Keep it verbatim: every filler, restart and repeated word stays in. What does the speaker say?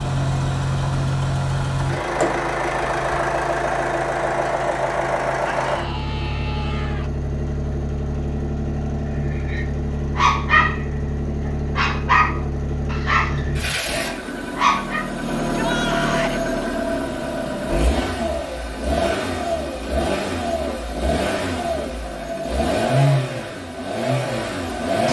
(no speech)